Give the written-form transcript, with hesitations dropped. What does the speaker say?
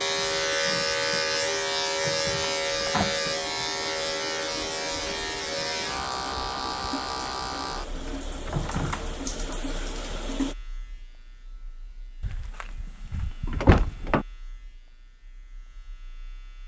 (no speech)